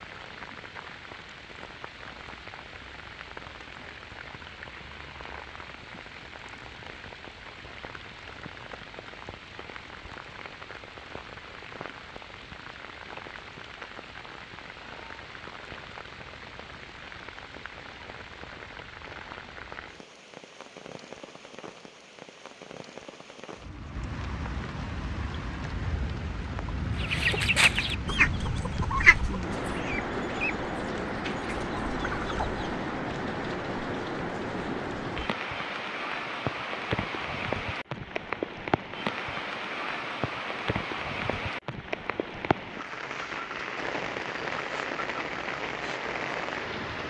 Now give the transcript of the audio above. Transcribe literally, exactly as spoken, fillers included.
(no speech)